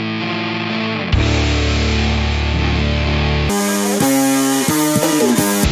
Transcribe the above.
(no speech)